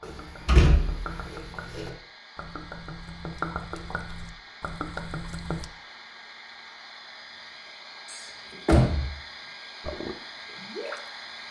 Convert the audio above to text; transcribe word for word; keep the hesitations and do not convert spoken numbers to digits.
(no speech)